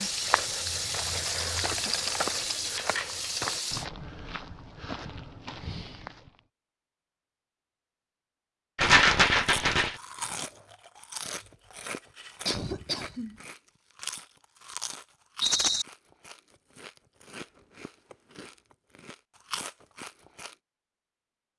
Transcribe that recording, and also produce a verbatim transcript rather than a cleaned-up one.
(no speech)